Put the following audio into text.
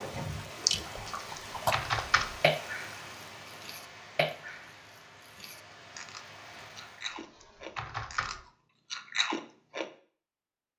(no speech)